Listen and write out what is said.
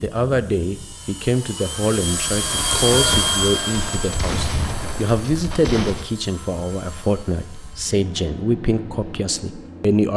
The other day, he came to the hall and tried to force his way into the house. "You have visited in the kitchen for over a fortnight," said Jane, weeping copiously. "When you